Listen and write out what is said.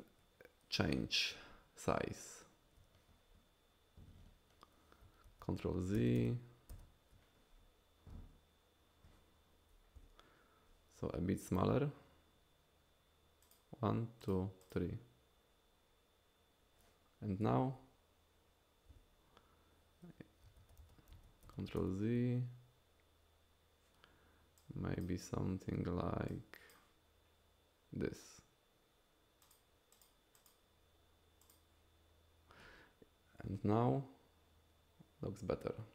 change size. Ctrl Z. So a bit smaller. 1, 2, 3. And now Ctrl Z. Maybe something like this. And now looks better.